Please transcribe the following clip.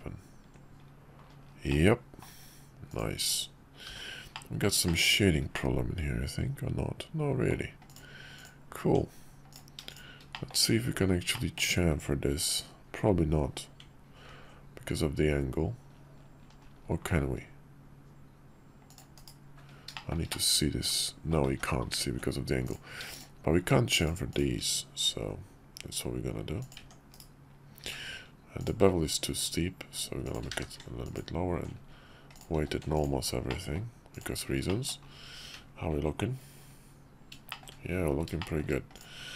Yep. Nice. We've got some shading problem in here, I think, or not? Not really. Cool. Let's see if we can actually chamfer this. Probably not, because of the angle. Or can we? I need to see this. No, we can't see because of the angle. But we can't chamfer these, so that's what we're gonna do. And the bevel is too steep, so we're gonna make it a little bit lower and weighted almost everything, because reasons. How are we looking? Yeah, we're looking pretty good.